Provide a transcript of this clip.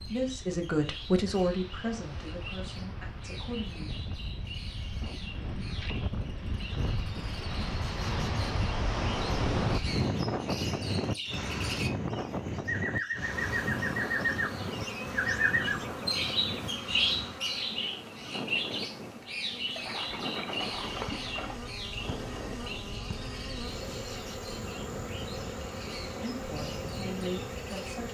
This is a good which is already present in the person who acts accordingly.